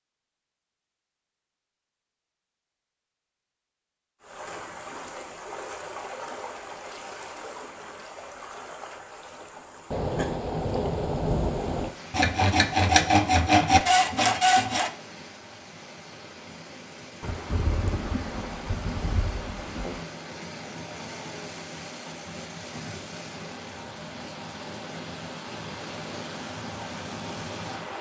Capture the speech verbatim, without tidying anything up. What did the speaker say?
(no speech)